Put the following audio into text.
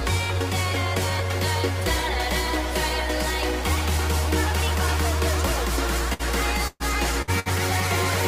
(no speech)